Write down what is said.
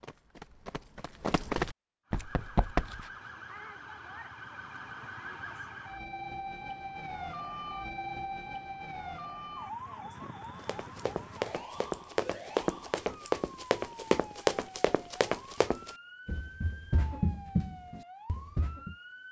(no speech)